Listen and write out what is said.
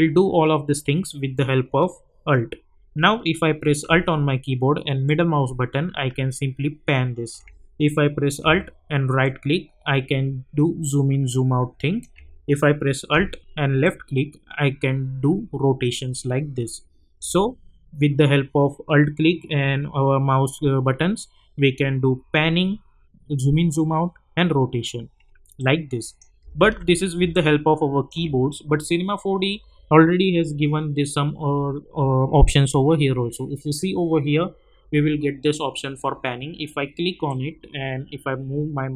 will do all of these things with the help of Alt. Now if I press Alt on my keyboard and middle mouse button, I can simply pan this. If I press Alt and right click, I can do zoom in zoom out thing. If I press Alt and left click, I can do rotations like this. So with the help of Alt click and our mouse buttons, we can do panning, zoom in zoom out and rotation like this. But this is with the help of our keyboards, but Cinema 4D already has given this some options over here also. If you see over here, we will get this option for panning. If I click on it and if I move my